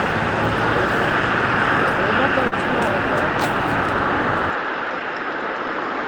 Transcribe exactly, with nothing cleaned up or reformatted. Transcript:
(no speech)